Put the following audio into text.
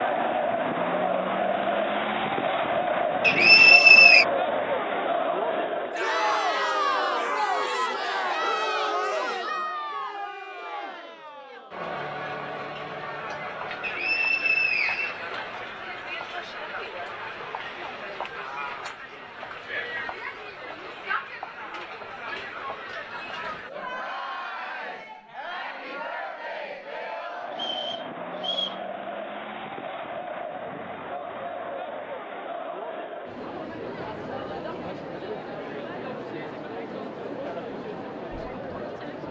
(no speech)